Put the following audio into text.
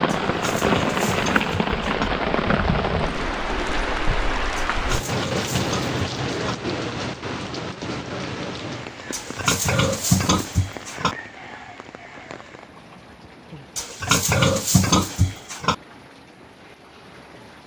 (no speech)